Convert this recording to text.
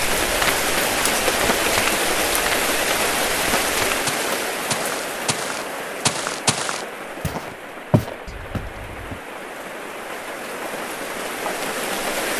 (no speech)